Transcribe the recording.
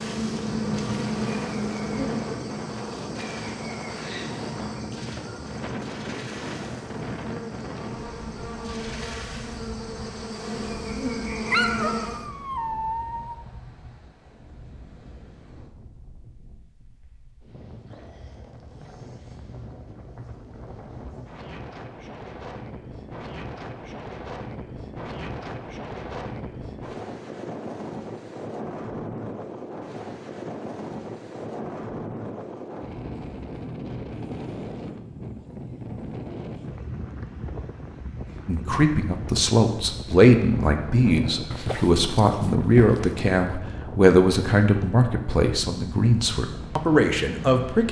Creeping up the slopes, laden like bees, to a spot in the rear of the camp where there was a kind of marketplace on the greensward. Operation of